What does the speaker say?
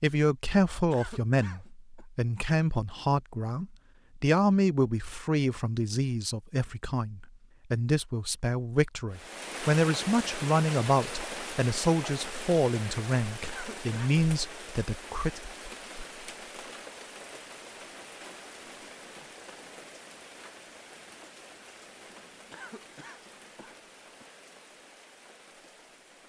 If you are careful of your men, and camp on hard ground, the army will be free from disease of every kind, and this will spell victory. When there is much running about, and the soldiers fall into rank, it means that the